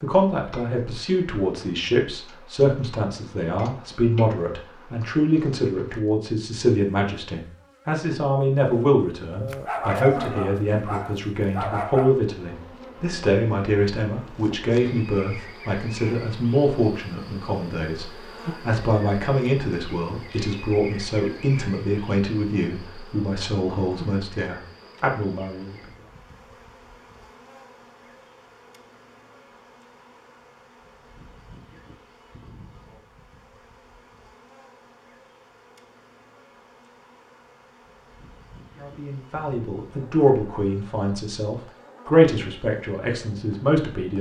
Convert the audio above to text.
The conduct I have pursued towards these ships, circumstanced as they are, has been moderate, and truly considerate towards His Sicilian Majesty. As this army never will return, I hope to hear the Emperor has regained the whole of Italy. This day, my dearest Emma, which gave me birth, I consider as more fortunate than common days, as by my coming into this world it has brought me so intimately acquainted with you, who my soul holds most dear. Admiral Mario. The invaluable, adorable Queen finds herself. Greatest respect, Your Excellency's most obedient.